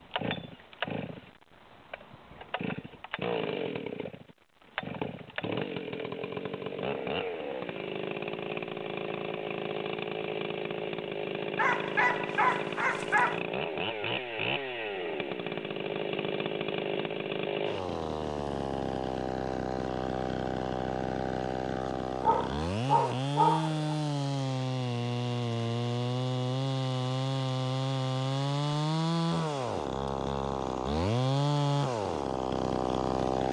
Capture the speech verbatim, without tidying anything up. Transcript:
(no speech)